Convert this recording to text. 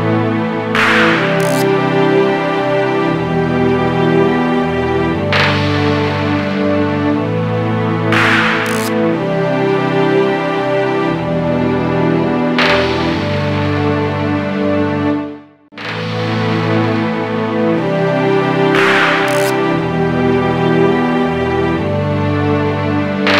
(no speech)